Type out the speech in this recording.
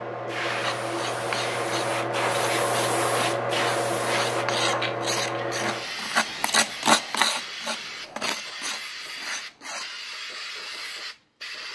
(no speech)